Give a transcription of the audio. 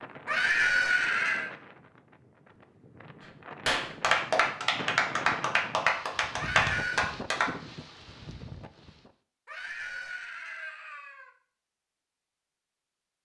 (no speech)